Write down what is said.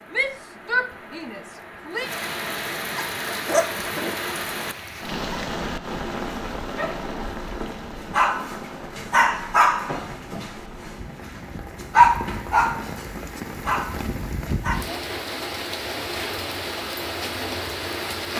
Mr. Penis, please.